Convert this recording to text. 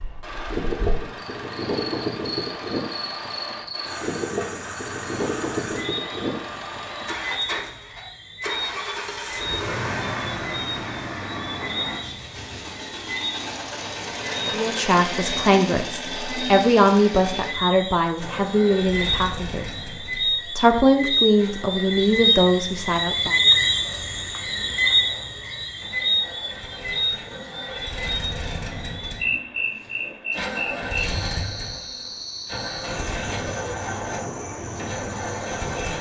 The track was clangorous. Every omnibus that clattered by was heavily laden with passengers. Tarpaulins gleamed over the knees of those who sat outside.